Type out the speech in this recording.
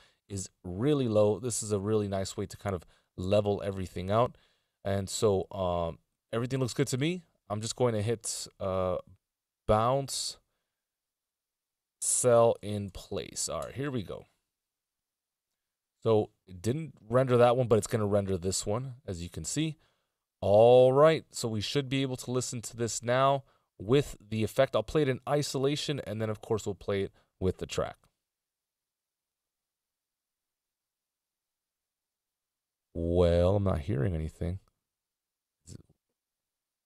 is really low. This is a really nice way to kind of level everything out. And so everything looks good to me. I'm just going to hit bounce, sell in place. All right, here we go. So it didn't render that one, but it's going to render this one, as you can see. All right, so we should be able to listen to this now with the effect. I'll play it in isolation, and then, of course, we'll play it with the track. Well, I'm not hearing anything.